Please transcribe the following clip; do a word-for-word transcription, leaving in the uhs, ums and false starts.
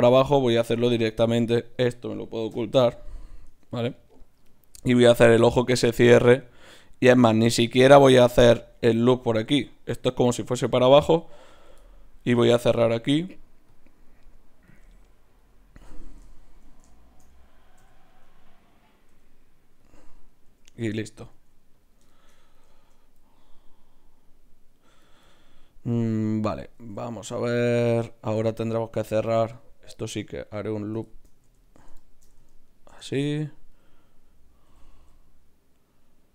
para abajo voy a hacerlo directamente, esto me lo puedo ocultar, ¿vale? Y voy a hacer el ojo que se cierre, y es más, ni siquiera voy a hacer el loop por aquí, esto es como si fuese para abajo, y voy a cerrar aquí. Y listo. Mm, vale, vamos a ver. Ahora tendremos que cerrar. Esto sí que haré un loop. Así.